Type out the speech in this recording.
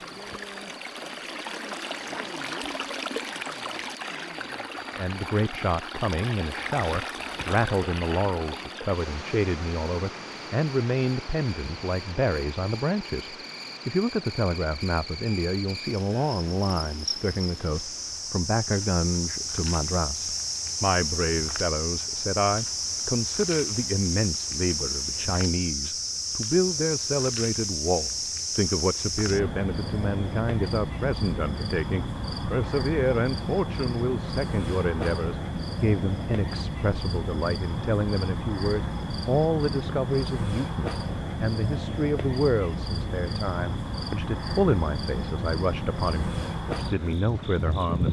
And the grape shot coming in a shower rattled in the laurels that covered and shaded me all over, and remained pendant like berries on the branches. If you look at the telegraph map of India, you'll see a long line skirting the coast from Bakkarganj to Madras. "My brave fellows," said I, "consider the immense labor of the Chinese to build their celebrated wall. Think of what superior benefit to mankind is our present undertaking. Persevere, and fortune will second your endeavors." Gave them inexpressible delight in telling them in a few words all the discoveries of Newton and the history of the world since their time, which did full in my face as I rushed upon him, which did me no further harm than